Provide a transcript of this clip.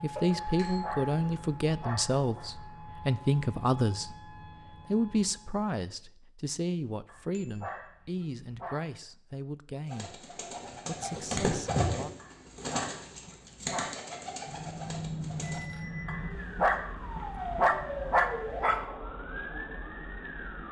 If these people could only forget themselves and think of others, they would be surprised to see what freedom, ease and grace they would gain, what success and luck.